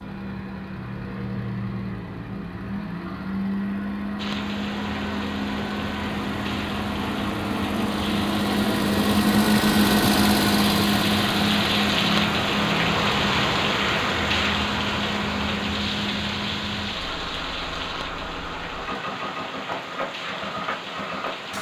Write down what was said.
(no speech)